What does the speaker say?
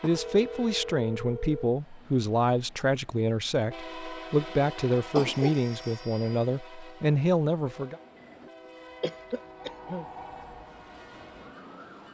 It is fatefully strange when people, whose lives tragically intersect, look back to their first meetings with one another, and Hale never forgot.